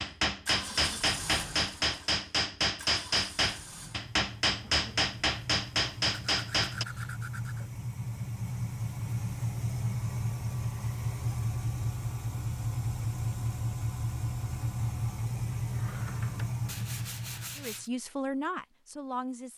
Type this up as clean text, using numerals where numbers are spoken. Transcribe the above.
It's useful or not, so long as it's